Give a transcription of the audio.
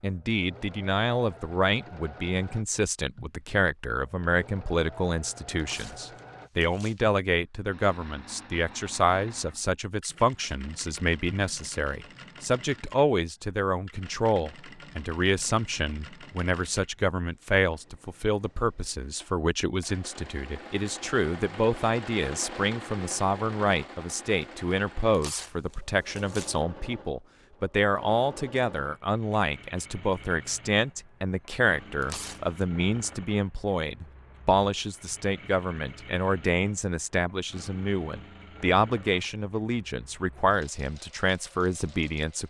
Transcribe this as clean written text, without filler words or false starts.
Indeed, the denial of the right would be inconsistent with the character of American political institutions. They only delegate to their governments the exercise of such of its functions as may be necessary, subject always to their own control, and to reassumption whenever such government fails to fulfill the purposes for which it was instituted. It is true that both ideas spring from the sovereign right of a state to interpose for the protection of its own people, but they are altogether unlike as to both their extent and the character of the means to be employed. Abolishes the state government and ordains and establishes a new one. The obligation of allegiance requires him to transfer his obedience